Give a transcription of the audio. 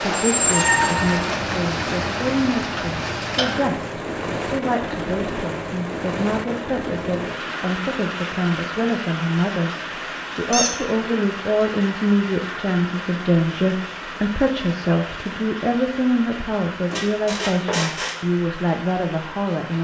This is administering a free mixture for guests who like to bake cakes with marble surfaces and sugar to kind as well as on her mother's. She ought to overlook all intermediate chances of danger, and pledge herself to do everything in her power for its realization. View was like that of a horror in